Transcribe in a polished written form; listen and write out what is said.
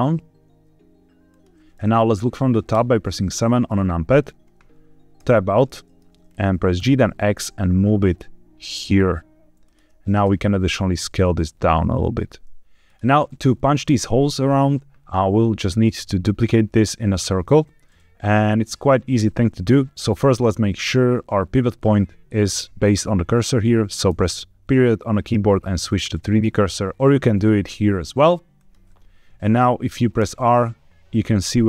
And now let's look from the top by pressing 7 on a numpad, tab out, and press G then X and move it here. And now we can additionally scale this down a little bit. And now to punch these holes around, we'll just need to duplicate this in a circle. And it's quite easy thing to do. So first let's make sure our pivot point is based on the cursor here. So press period on a keyboard and switch to 3D cursor, or you can do it here as well. And now if you press R, you can see